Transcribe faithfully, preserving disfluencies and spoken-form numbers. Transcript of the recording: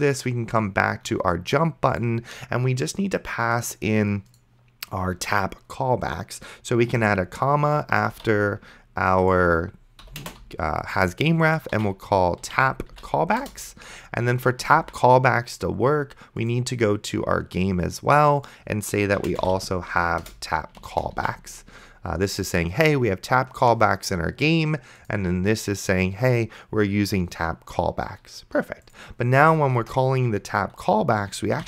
this, we can come back to our jump button, and we just need to pass in our tap callbacks. So we can add a comma after our uh, has game ref, and we'll call tap callbacks. And then for tap callbacks to work, we need to go to our game as well and say that we also have tap callbacks. Uh, this is saying, hey, we have tap callbacks in our game, and then this is saying, hey, we're using tap callbacks. Perfect. But now when we're calling the tap callbacks, we actually